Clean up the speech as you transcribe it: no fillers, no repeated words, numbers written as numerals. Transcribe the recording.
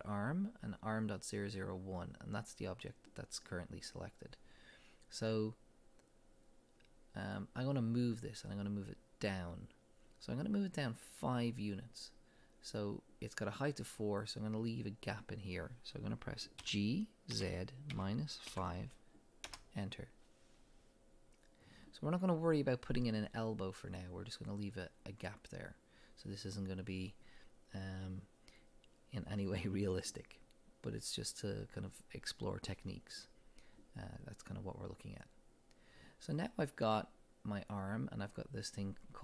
arm and arm.001, and that's the object that's currently selected. So I'm going to move this, and I'm going to move it down. So I'm going to move it down 5 units. So it's got a height of 4, so I'm going to leave a gap in here. So I'm going to press GZ -5, enter. So we're not going to worry about putting in an elbow for now. We're just going to leave a gap there. So this isn't going to be in any way realistic, but it's just to kind of explore techniques. That's kind of what we're looking at. So now I've got my arm, and I've got this thing